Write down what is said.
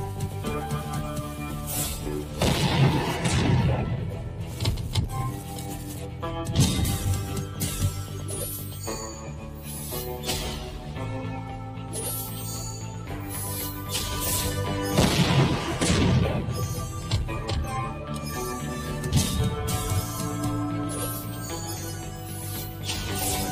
(no speech)